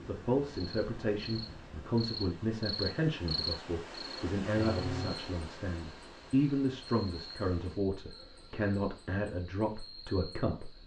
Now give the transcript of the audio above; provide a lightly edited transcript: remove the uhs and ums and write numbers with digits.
The false interpretation and consequent misapprehension of the gospel is an error of such long standing. Even the strongest current of water cannot add a drop to a cup